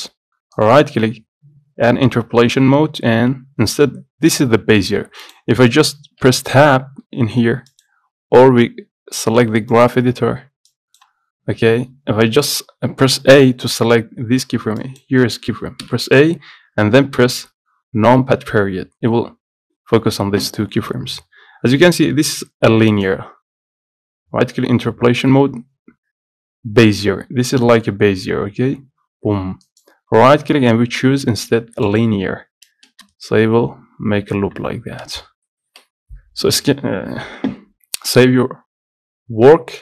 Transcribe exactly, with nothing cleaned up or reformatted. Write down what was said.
right click, add interpolation mode, and instead this is the Bezier. If I just press tab in here, or we select the graph editor, okay, if I just press A to select this keyframe, here is keyframe, press A and then press numpad period, it will focus on these two keyframes. As you can see, this is a linear. Right click, interpolation mode, Bezier. This is like a Bezier, okay? Boom. Right click and we choose instead a linear. So it will make a loop like that. So uh, save your work